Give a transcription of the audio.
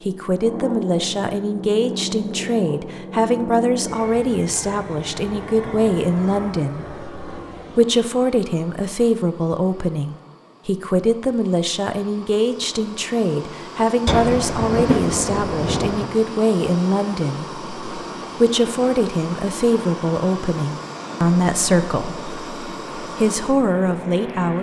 He quitted the militia and engaged in trade, having brothers already established in a good way in London, which afforded him a favorable opening. He quitted the militia and engaged in trade, having brothers already established in a good way in London, which afforded him a favorable opening on that circle. His horror of late hours